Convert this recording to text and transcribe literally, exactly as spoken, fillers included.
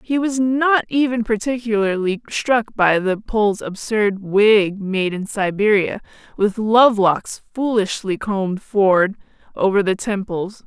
He was not even particularly struck by the Pole's absurd wig made in Siberia, with love locks foolishly combed forward over the temples.